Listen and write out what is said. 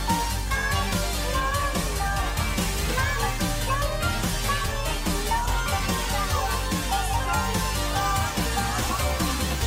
(no speech)